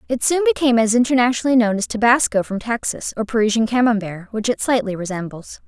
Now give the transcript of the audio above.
It soon became as internationally known as Tabasco from Texas, or Parisian Camembert, which it slightly resembles.